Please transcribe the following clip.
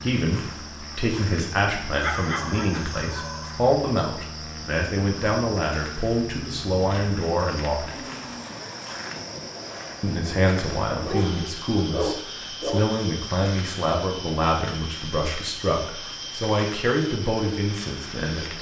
Stephen, taking his ash plant from its leaning place, hauled them out, and as they went down the ladder, pulled to the slow iron door and locked it in his hands a while, feeling its coolness, smelling the clammy slaver of the lather in which the brush was struck. So I carried the boat of incense then,